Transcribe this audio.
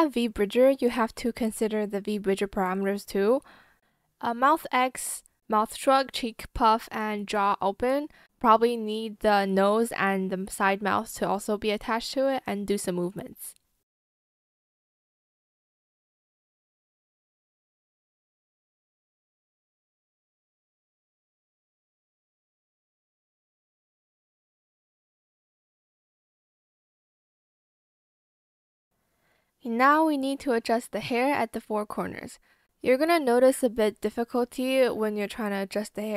VBridger, you have to consider the VBridger parameters too. Mouth X, mouth shrug, cheek puff, and jaw open. Probably need the nose and the side mouth to also be attached to it and do some movements. Now we need to adjust the hair at the 4 corners. You're going to notice a bit difficulty when you're trying to adjust the hair